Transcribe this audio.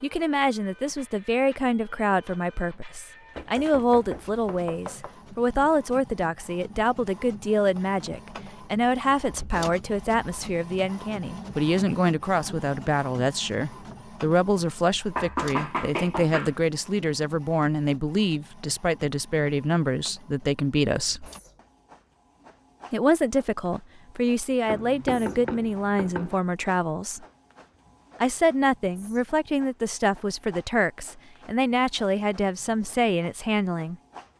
You can imagine that this was the very kind of crowd for my purpose. I knew of old its little ways, for with all its orthodoxy it dabbled a good deal in magic, and owed half its power to its atmosphere of the uncanny. But he isn't going to cross without a battle, that's sure. The rebels are flush with victory, they think they have the greatest leaders ever born, and they believe, despite the disparity of numbers, that they can beat us. It wasn't difficult, for you see I had laid down a good many lines in former travels. I said nothing, reflecting that the stuff was for the Turks, and they naturally had to have some say in its handling.